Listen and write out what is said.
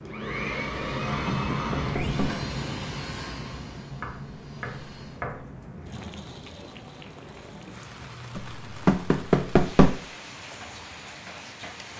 (no speech)